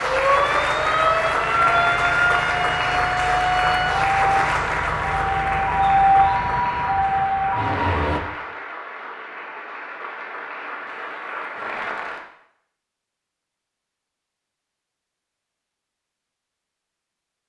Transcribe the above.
(no speech)